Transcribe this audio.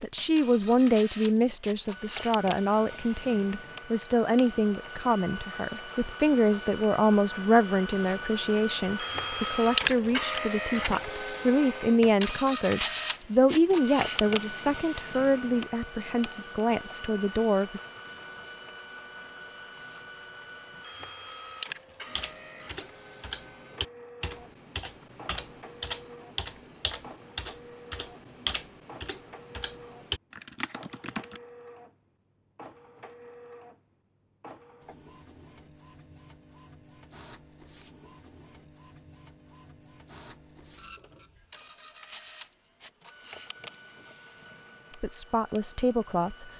That she was one day to be mistress of the Strata and all it contained was still anything but common to her. With fingers that were almost reverent in their appreciation, the collector reached for the teapot. Relief in the end conquered, though even yet there was a second hurriedly apprehensive glance toward the door. But spotless tablecloth,